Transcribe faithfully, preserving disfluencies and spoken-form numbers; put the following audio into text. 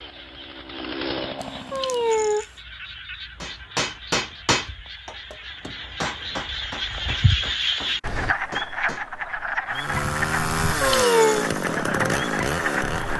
(no speech)